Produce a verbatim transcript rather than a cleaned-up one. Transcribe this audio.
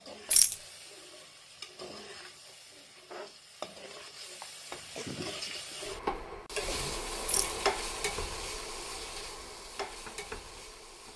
(no speech)